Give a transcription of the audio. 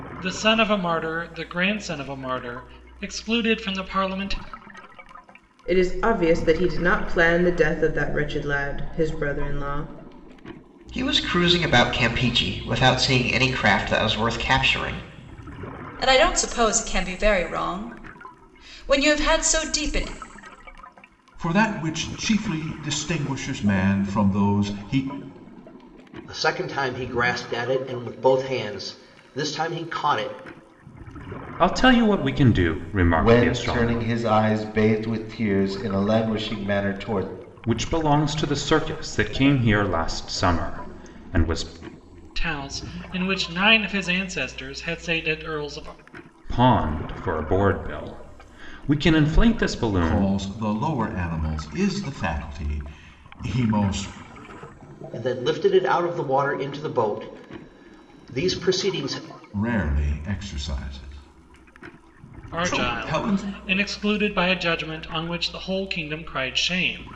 The son of a martyr, the grandson of a martyr, excluded from the Parliament. It is obvious that he did not plan the death of that wretched lad, his brother-in-law. He was cruising about Campigi without seeing any craft that was worth capturing. And I don't suppose it can be very wrong, when you have had so deep in it. For that which chiefly distinguishes man from those he... The second time he grasped at it, and with both hands. This time he caught it. I'll tell you what we can do, remarked the astronomer, turning his eyes bathed with tears in a languishing manner toward... Which belongs to the circus that came here last summer, and was... Towns, in which 9 of his ancestors had stayed at Earls of... Pawned for a board bill. We can inflate this balloon... Calls the lower animals is the faculty. He most... And then lifted it out of the water into the boat. These proceedings... Rarely exercises. Argyle, and excluded by a judgment on which the whole kingdom cried shame.